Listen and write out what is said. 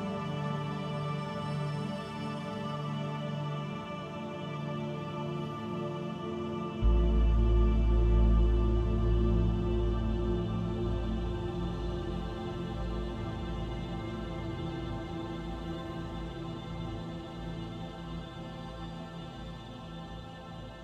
(no speech)